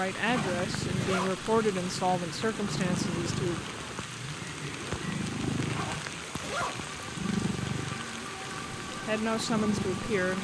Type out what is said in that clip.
right address and being reported in solvent circumstances is to had no summons to appear.